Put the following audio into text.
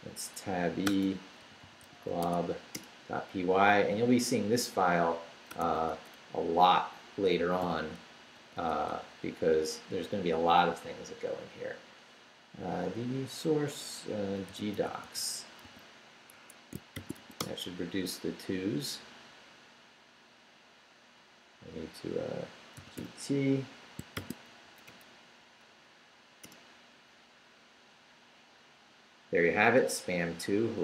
Let's tab E, glob.py, and you'll be seeing this file a lot later on because there's going to be a lot of things that go in here. DB source gdocs. That should reduce the 2's. I need to GT. There you have it, spam 2.